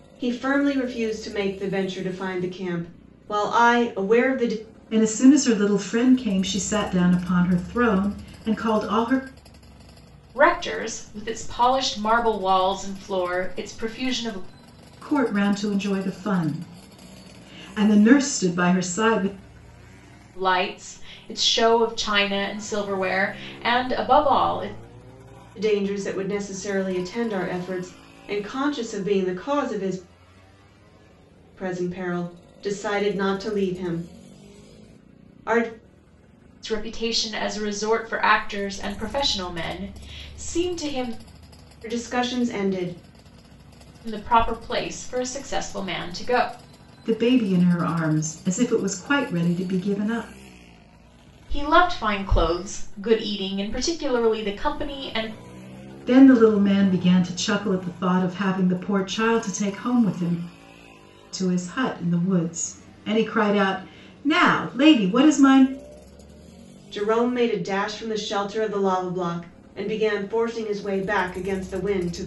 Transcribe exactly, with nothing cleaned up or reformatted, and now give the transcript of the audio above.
He firmly refused to make the venture to find the camp, while I, aware of the... And as soon as her little friend came, she sat down upon her throne and called all her... Rector's, with its polished marble walls and floor, its profusion of... court round to enjoy the fun. And the nurse stood by her side with... lights, its show of china and silverware, and, above all, it... the dangers that would necessarily attend our efforts, and conscious of being the cause of his present peril, decided not to leave him. Our its reputation as a resort for actors and professional men seemed to him... our discussions ended. ...in the proper place for a successful man to go. The baby in her arms, as if it was quite ready to be given up. He loved fine clothes, good eating, and particularly the company and... Then the little man began to chuckle at the thought of having the poor child to take home with him to his hut in the woods, and he cried out, "Now, lady, what is mine?" Jerome made a dash from the shelter of the lava block and began forcing his way back against the wind to